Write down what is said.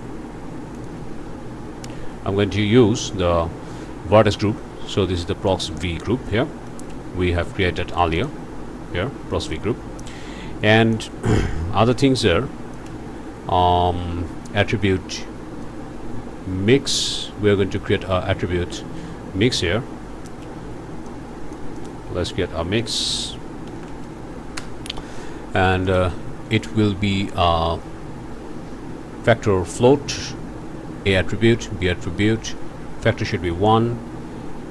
I'm going to use the vertex group. So this is the prox V group here. We have created earlier here, prox V group, and other things here. Attribute mix. We're going to create an attribute mix here. Let's get a mix, and it will be a factor float. A attribute, B attribute, factor should be 1,